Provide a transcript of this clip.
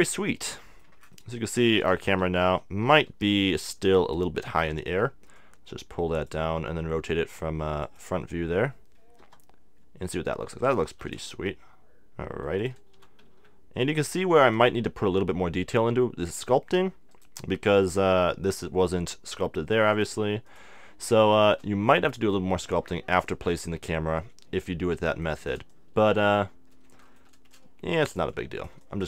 sweet. As you can see, our camera now might be still a little bit high in the air. Just pull that down and then rotate it from front view there. And see what that looks like. That looks pretty sweet. Alrighty. And you can see where I might need to put a little bit more detail into this sculpting, because this wasn't sculpted there, obviously. So you might have to do a little more sculpting after placing the camera if you do it that method. But yeah, it's not a big deal. I'm